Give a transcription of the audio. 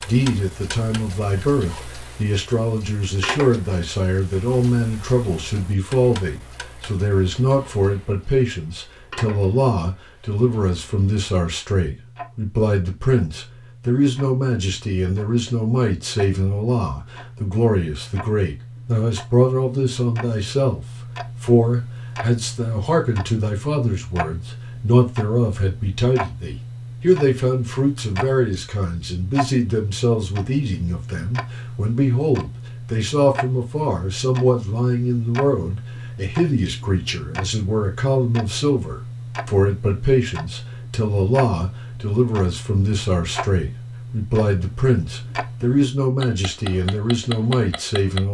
Indeed, at the time of thy birth, the astrologers assured thy sire that all manner troubles should befall thee. So there is naught for it but patience, till Allah deliver us from this our strait. Replied the prince, there is no majesty and there is no might save in Allah, the glorious, the great. Thou hast brought all this on thyself, for, hadst thou hearkened to thy father's words, naught thereof had betided thee. Here they found fruits of various kinds, and busied themselves with eating of them, when behold, they saw from afar, somewhat lying in the road, a hideous creature, as it were a column of silver. For it but patience, till Allah deliver us from this our strait. Replied the prince, there is no majesty and there is no might save in Allah.